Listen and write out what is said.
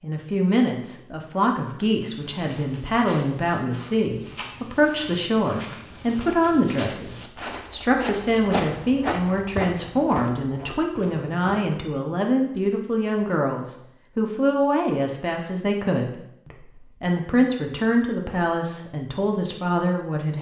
In a few minutes, a flock of geese, which had been paddling about in the sea, approached the shore and put on the dresses, struck the sand with their feet, and were transformed in the twinkling of an eye into 11 beautiful young girls, who flew away as fast as they could. And the prince returned to the palace and told his father what had happened.